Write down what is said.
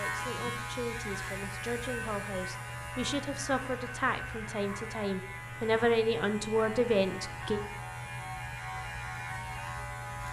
excellent opportunities for misjudging Hull House. We should have suffered attack from time to time, whenever any untoward event